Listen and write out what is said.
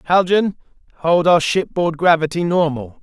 Haljan, hold our shipboard gravity normal.